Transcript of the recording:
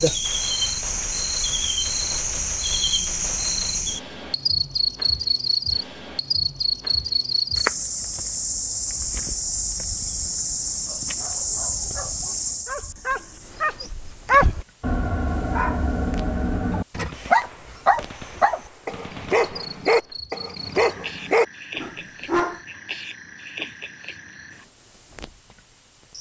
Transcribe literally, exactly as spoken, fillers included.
(no speech)